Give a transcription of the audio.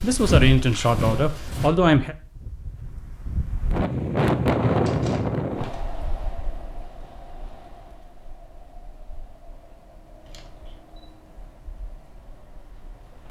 This was arranged in short order, although I'm